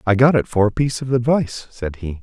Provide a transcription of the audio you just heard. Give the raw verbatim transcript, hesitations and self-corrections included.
"I got it for a piece of advice," said he.